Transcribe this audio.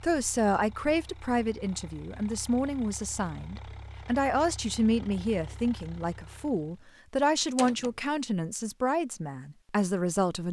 Though, sir, I craved a private interview, and this morning was assigned, and I asked you to meet me here, thinking, like a fool, that I should want your countenance as bridesman, as the result of a